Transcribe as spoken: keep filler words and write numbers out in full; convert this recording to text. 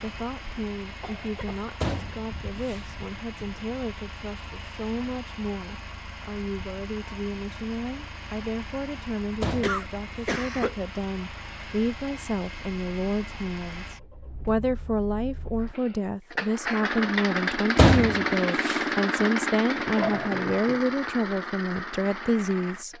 The thought came, if you cannot trust God for this, when Hudson Taylor could trust for so much more, are you worthy to be a missionary? I therefore determined to do as Doctor Corbeck had done, leave myself in the Lord's hands. Whether for life or for death, this happened more than twenty years ago, and since then I have had very little trouble from that dread disease.